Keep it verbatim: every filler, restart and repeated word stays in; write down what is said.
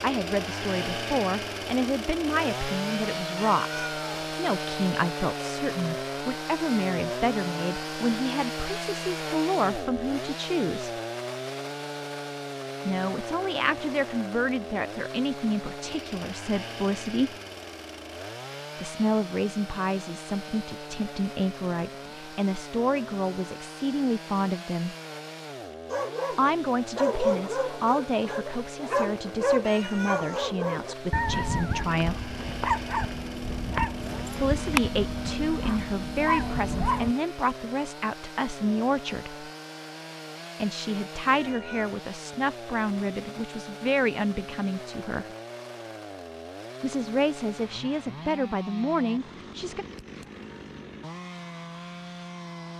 I had read the story before, and it had been my opinion that it was rot. No king, I felt certain, would ever marry a beggar maid when he had princesses galore from whom to choose. No, it's only after they're converted that they're anything in particular, said Felicity. The smell of raisin pies is something to tempt an anchorite, and the Story Girl was exceedingly fond of them. I'm going to do penance all day for coaxing Sarah to disobey her mother, she announced with chastened triumph. Felicity ate two in her very presence and then brought the rest out to us in the orchard. And she had tied her hair with a snuff brown ribbon, which was very unbecoming to her. Missus Ray says if she isn't better by the morning, she's going to...